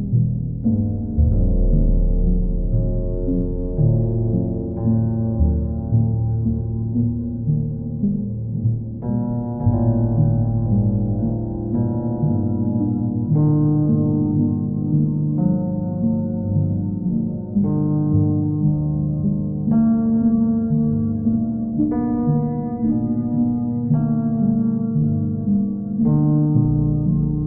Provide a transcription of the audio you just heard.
(no speech)